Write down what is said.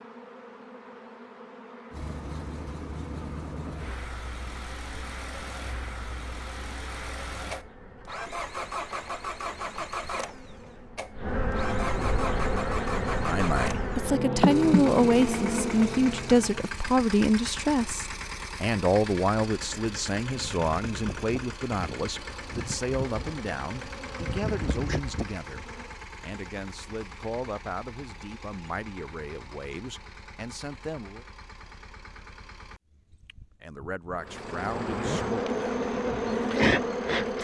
It's like a tiny little oasis in a huge desert of poverty and distress. And all the while that Slid sang his songs and played with the Nautilus that sailed up and down, he gathered his oceans together. And again Slid called up out of his deep a mighty array of waves and sent them. And the red rocks frowned and smoked them.